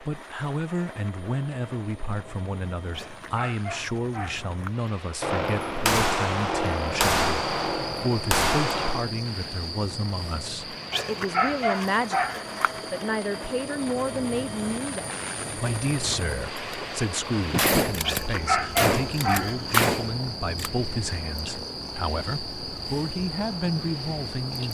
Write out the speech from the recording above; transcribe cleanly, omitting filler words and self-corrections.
But however and whenever we part from one another, I am sure we shall none of us forget poor Tiny Tim, shall we? For this first parting that there was among us. It was really a magic, but neither Pater nor the maiden knew that. My dear sir, said Scrooge, looking in his face, and taking the old gentleman by both his hands. However, for he had been revolving in